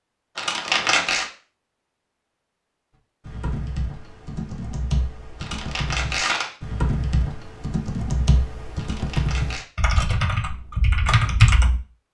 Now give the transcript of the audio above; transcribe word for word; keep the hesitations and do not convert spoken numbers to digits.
(no speech)